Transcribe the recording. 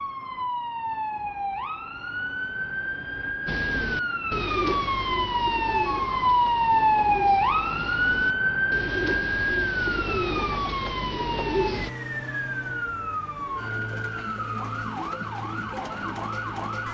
(no speech)